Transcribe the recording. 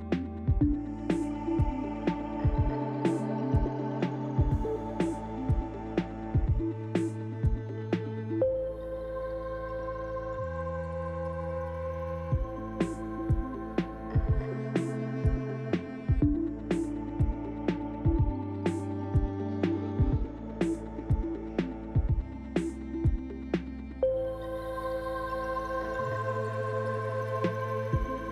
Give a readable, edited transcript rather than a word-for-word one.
(no speech)